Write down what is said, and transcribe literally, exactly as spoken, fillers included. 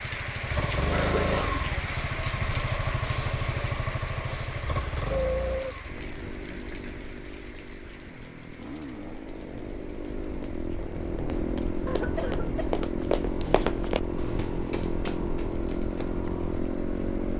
(no speech)